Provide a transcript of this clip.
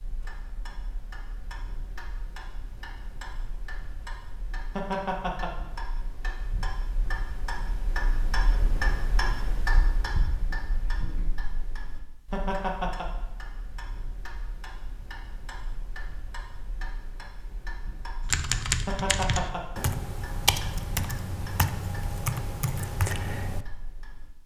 (no speech)